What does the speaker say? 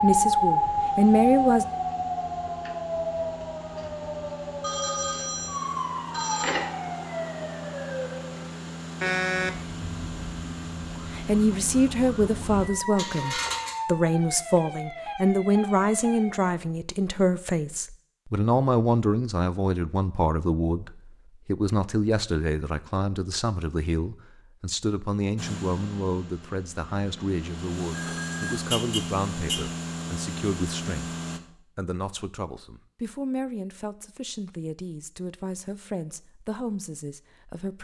Mrs. Wu, and Mary was... And he received her with a father's welcome. The rain was falling, and the wind rising and driving it into her face. But in all my wanderings I avoided one part of the wood. It was not till yesterday that I climbed to the summit of the hill, and stood upon the ancient Roman road that threads the highest ridge of the wood. It was covered with brown paper, and secured with string, and the knots were troublesome. Before Marian felt sufficiently at ease to advise her friends, the Holmeses, of her